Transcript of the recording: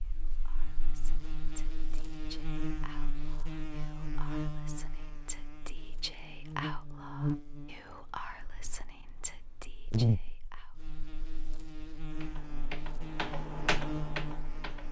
(no speech)